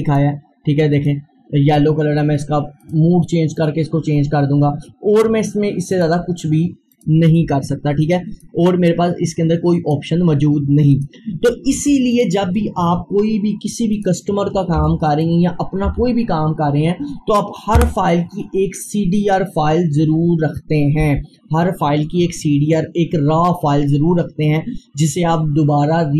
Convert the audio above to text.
दिखाया है, ठीक है। देखें येलो कलर है, मैं इसका मूड चेंज करके इसको चेंज कर दूंगा और मैं इसमें इससे ज़्यादा कुछ भी नहीं कर सकता, ठीक है। और मेरे पास इसके अंदर कोई ऑप्शन मौजूद नहीं। तो इसीलिए जब भी आप कोई भी किसी भी कस्टमर का काम कर रहे हैं या अपना कोई भी काम कर रहे हैं तो आप हर फाइल की एक CDR फाइल ज़रूर रखते हैं, हर फाइल की एक CDR एक रॉ फाइल ज़रूर रखते हैं जिसे आप दोबारा